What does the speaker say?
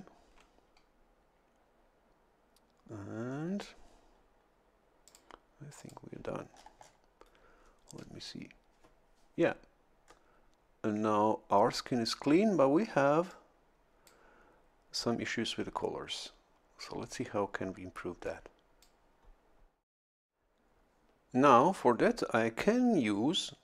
And I think we're done. Let me see. Yeah. And now our skin is clean, but we have some issues with the colors. So let's see how can we improve that. Now for that I can use